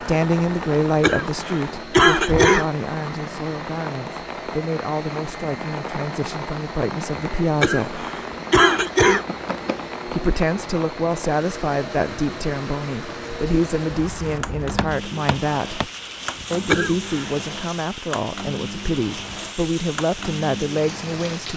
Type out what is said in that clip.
Standing in the grey light of the street, with bare brawny arms and soiled garments, they made all the more striking the transition from the brightness of the piazza. He pretends to look well satisfied, that deep Tornabuoni, but he's a Medicean in his heart, mind that. Old de Medici wasn't come after all, and it was a pity, for we'd have left him neither legs nor wings to